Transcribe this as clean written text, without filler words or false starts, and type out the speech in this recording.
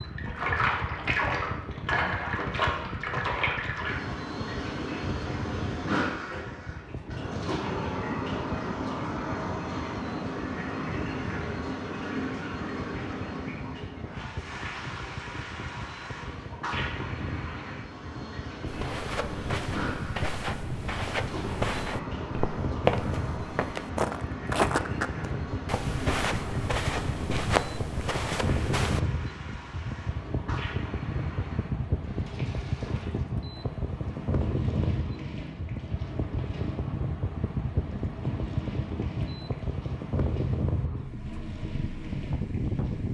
(no speech)